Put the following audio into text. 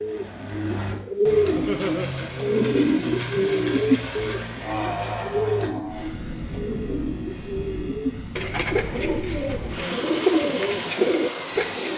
(no speech)